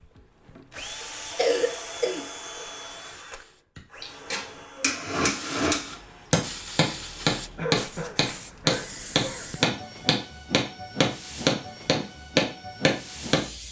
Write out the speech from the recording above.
(no speech)